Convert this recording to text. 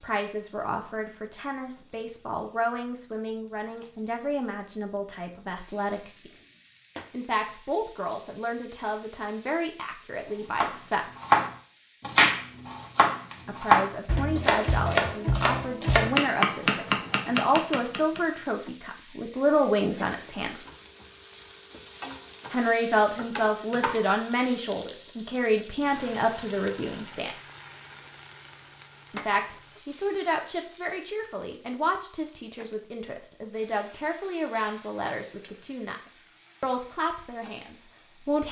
Prizes were offered for tennis, baseball, rowing, swimming, running, and every imaginable type of athletic feat. In fact, both girls had learned to tell the time very accurately by the sun. A prize of $25 was offered to the winner of this race, and also a silver trophy cup with little wings on its handle. Henry felt himself lifted on many shoulders and carried panting up to the reviewing stand. In fact, he sorted out chips very cheerfully and watched his teachers with interest as they dug carefully around the letters with the 2 knives. Girls clapped their hands. "Won't